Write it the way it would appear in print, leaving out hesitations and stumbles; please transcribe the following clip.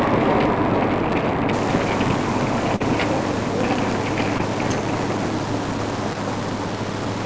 (no speech)